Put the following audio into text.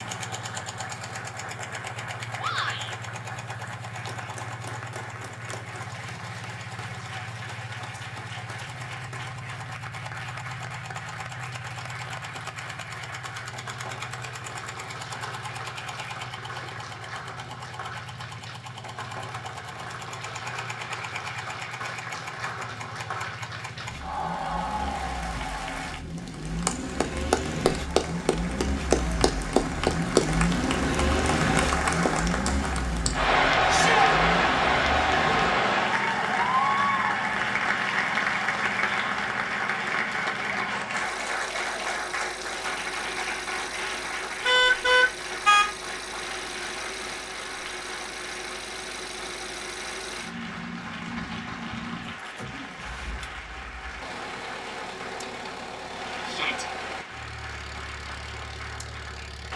(no speech)